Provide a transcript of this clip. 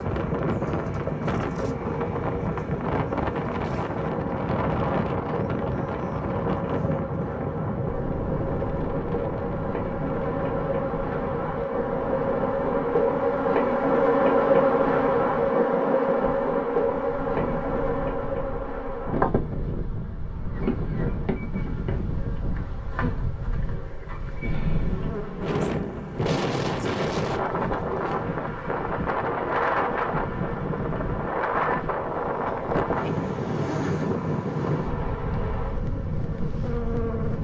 (no speech)